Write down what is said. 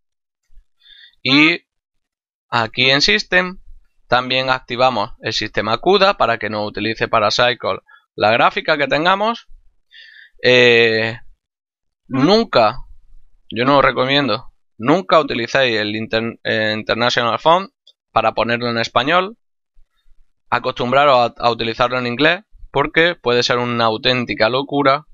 Y aquí en System también activamos el sistema CUDA para que nos utilice para Cycle la gráfica que tengamos. Nunca, yo no os recomiendo, nunca utilicéis el International Font para ponerlo en español. Acostumbraros a utilizarlo en inglés porque puede ser una auténtica locura